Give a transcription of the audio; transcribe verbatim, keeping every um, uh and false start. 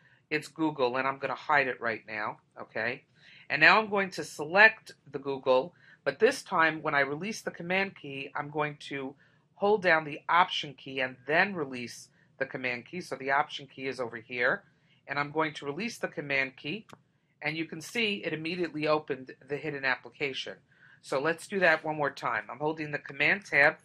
it's Google, and I'm going to hide it right now, okay? And now I'm going to select the Google, but this time when I release the Command key, I'm going to hold down the Option key and then release the Command key. So the Option key is over here, and I'm going to release the Command key, and you can see it immediately opened the hidden application. So let's do that one more time. I'm holding the Command tab